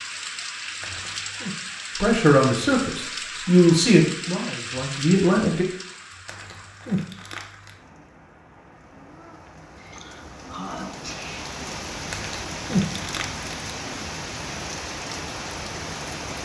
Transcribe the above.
Pressure on the surface. You will see it rise like the Atlantic.